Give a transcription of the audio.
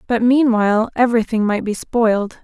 But meanwhile, everything might be spoiled.